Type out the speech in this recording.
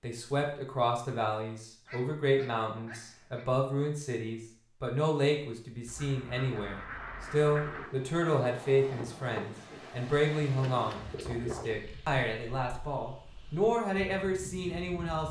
They swept across the valleys, over great mountains, above ruined cities, but no lake was to be seen anywhere. Still, the turtle had faith in his friends, and bravely hung on to the stick. Tired at the last ball, nor had I ever seen anyone else